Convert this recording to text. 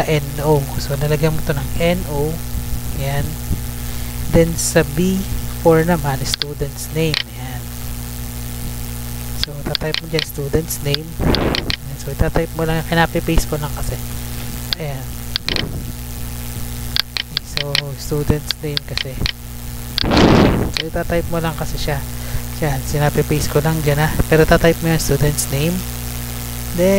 NO. So nalagyan mo to ng NO. Yan. Then sa B4 naman, student's name. Yan. So tatype mo dyan student's name. Yan. So itatype mo lang, kinapi-paste ko lang kasi. Ayan. So student's name kasi. So itatype mo lang kasi siya. Yan, sinapi-paste ko lang dyan ha. Pero tatype mo yung student's name. Then